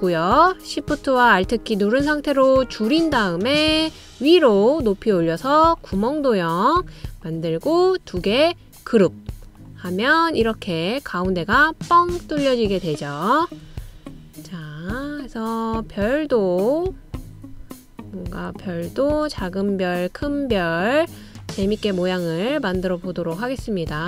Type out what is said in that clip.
있고요. Shift와 Alt키 누른 상태로 줄인 다음에 위로 높이 올려서 구멍 도형 만들고 2개 그룹 하면 이렇게 가운데가 뻥 뚫려지게 되죠. 자, 그래서 별도 뭔가 별도 작은 별, 큰 별 재밌게 모양을 만들어 보도록 하겠습니다.